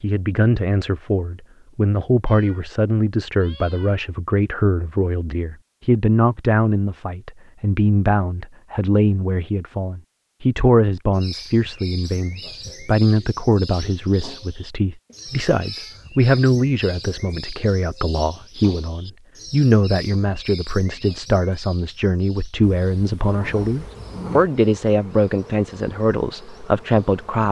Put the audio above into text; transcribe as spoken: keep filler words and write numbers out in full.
He had begun to answer Ford, when the whole party were suddenly disturbed by the rush of a great herd of royal deer. He had been knocked down in the fight, and being bound, had lain where he had fallen. He tore at his bonds fiercely and vainly, biting at the cord about his wrists with his teeth. "Besides, we have no leisure at this moment to carry out the law," he went on. "You know that your master the prince did start us on this journey with two errands upon our shoulders." "Or did he say I've broken fences and hurdles, I've trampled crowds